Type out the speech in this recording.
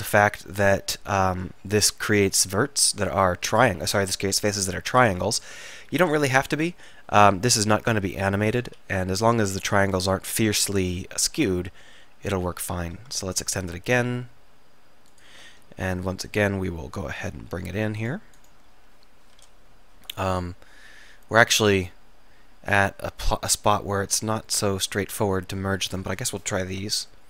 the fact that this creates verts that are this creates faces that are triangles. You don't really have to be. This is not going to be animated, and as long as the triangles aren't fiercely skewed, it'll work fine. So let's extend it again, and once again we will go ahead and bring it in here. We're actually at a spot where it's not so straightforward to merge them, but I guess we'll try these.